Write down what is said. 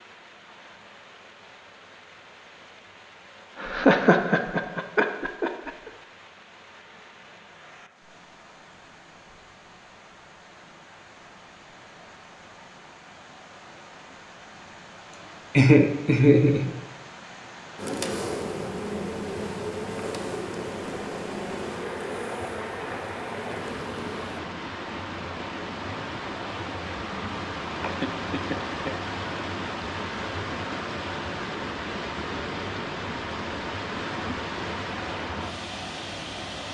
(no speech)